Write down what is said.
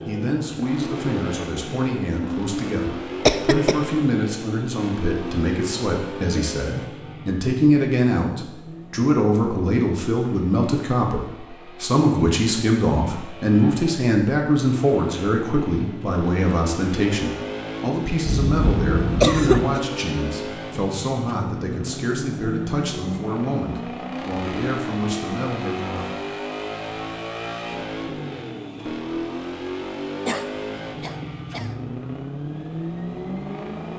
He then squeezed the fingers of his horny hand close together, put it for a few minutes under his armpit to make it sweat, as he said, and taking it again out, drew it over a ladle filled with melted copper, some of which he skimmed off, and moved his hand backwards and forwards very quickly by way of ostentation. All the pieces of metal there, even their watch chains, felt so hot that they could scarcely bear to touch them for a moment, while the air from which the metal had